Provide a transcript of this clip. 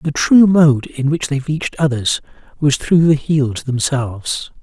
The true mode in which they reached others was through the healed themselves.